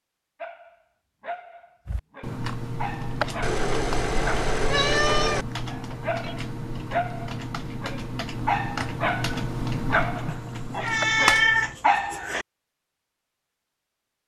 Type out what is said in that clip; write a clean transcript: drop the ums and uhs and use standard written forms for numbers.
(no speech)